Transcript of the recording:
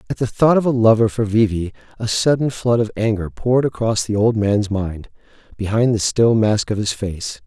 At the thought of a lover for Vivi, a sudden flood of anger poured across the old man's mind, behind the still mask of his face.